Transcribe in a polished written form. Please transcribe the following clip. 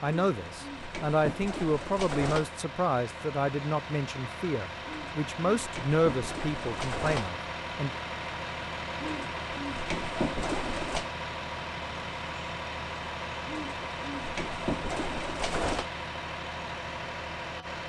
I know this, and I think you were probably most surprised that I did not mention fear, which most nervous people complain of, and